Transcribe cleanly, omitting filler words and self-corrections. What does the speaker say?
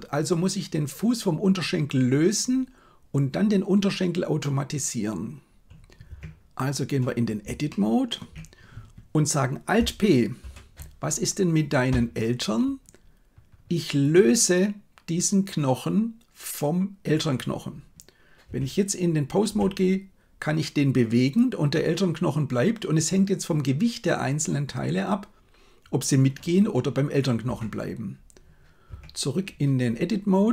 Also muss ich den Fuß vom Unterschenkel lösen und dann den Unterschenkel automatisieren. Also gehen wir in den Edit-Mode und sagen Alt-P. Was ist denn mit deinen Eltern? Ich löse diesen Knochen vom Elternknochen. Wenn ich jetzt in den Pose-Mode gehe, kann ich den bewegen und der Elternknochen bleibt. Und es hängt jetzt vom Gewicht der einzelnen Teile ab, ob sie mitgehen oder beim Elternknochen bleiben. Zurück in den Edit-Mode.